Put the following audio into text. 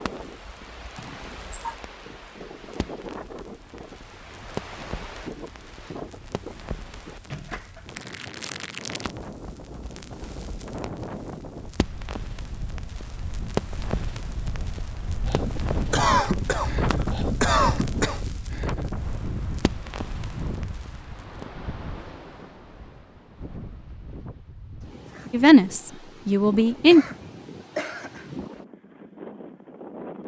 Venice, you will be in